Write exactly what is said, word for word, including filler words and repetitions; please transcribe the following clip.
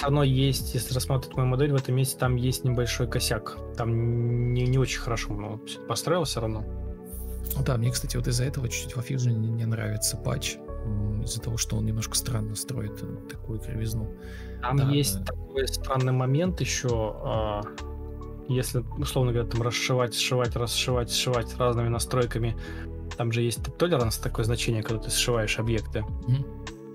равно есть, если рассматривать мою модель, в этом месте там есть небольшой косяк. Там не, не очень хорошо но построил все равно. Ну да, мне, кстати, вот из-за этого чуть-чуть во Fusion не, не нравится патч. Из-за того, что он немножко странно строит такую кривизну. Там да, есть да. такой странный момент еще. Если, условно говоря, там расшивать, сшивать, расшивать, сшивать разными настройками, там же есть толеранс, такое значение, когда ты сшиваешь объекты. Mm-hmm.